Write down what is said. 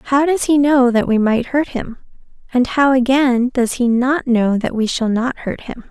How does he know that we might hurt him? And how again does he not know that we shall not hurt him?